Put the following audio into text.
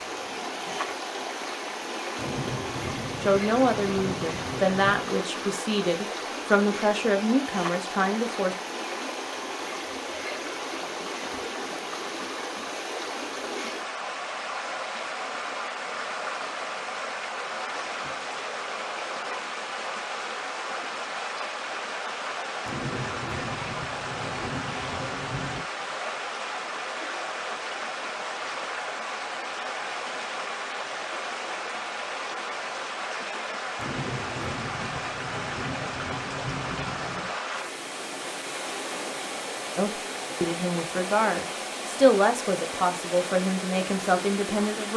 showed no other movement than that which proceeded from the pressure of newcomers trying to force treated him with regard. Still less was it possible for him to make himself independent of